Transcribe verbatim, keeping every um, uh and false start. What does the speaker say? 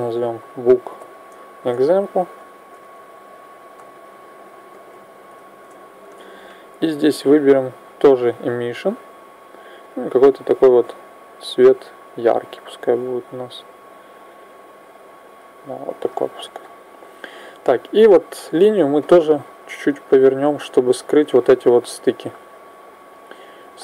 Назовем book example. И здесь выберем тоже emission. Ну, какой-то такой вот цвет яркий, пускай будет у нас. Да, вот такой пускай. Так, и вот линию мы тоже чуть-чуть повернем, чтобы скрыть вот эти вот стыки.